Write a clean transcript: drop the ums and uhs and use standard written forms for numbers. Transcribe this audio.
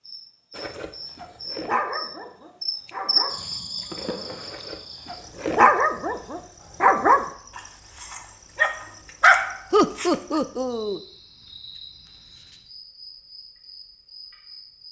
(no speech)